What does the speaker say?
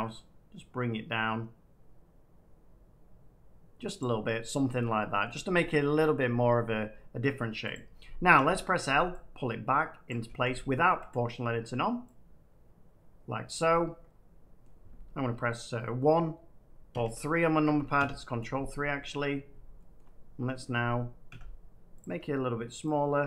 just bring it down just a little bit, something like that, just to make it a little bit more of a different shape. Now let's press L, pull it back into place without proportional editing on, like so. I'm going to press 1 or 3 on my number pad. It's Control 3 actually. And let's now make it a little bit smaller.